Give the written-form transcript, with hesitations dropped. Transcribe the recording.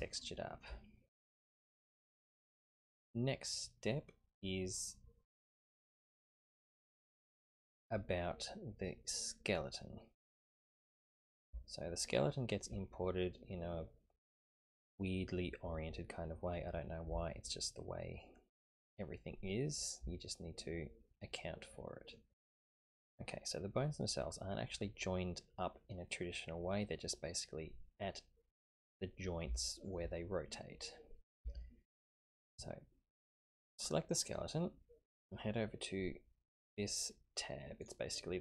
text it up. Next step is about the skeleton. So the skeleton gets imported in a weirdly oriented kind of way. I don't know why, it's just the way everything is. You just need to account for it. Okay, so the bones themselves aren't actually joined up in a traditional way, they're just basically at the joints where they rotate. So select the skeleton and head over to this tab. It's basically